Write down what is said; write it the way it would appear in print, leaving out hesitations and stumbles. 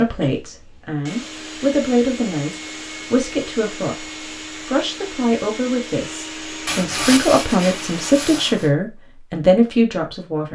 a plate and, with a blade of the knife, whisk it to a froth. Brush the pie over with this, then sprinkle upon it some sifted sugar and then a few drops of water.